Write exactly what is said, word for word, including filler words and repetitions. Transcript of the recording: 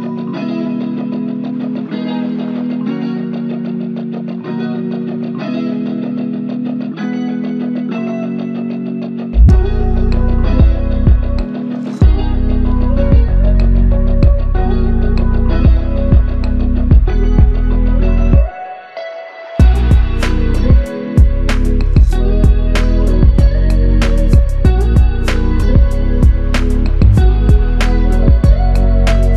(no speech)